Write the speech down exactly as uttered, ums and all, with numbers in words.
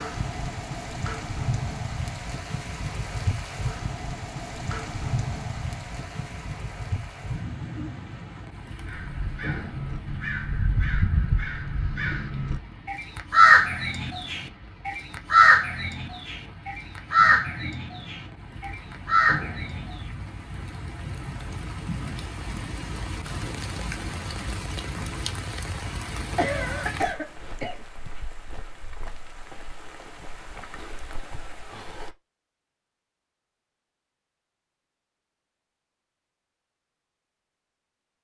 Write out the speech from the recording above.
(no speech)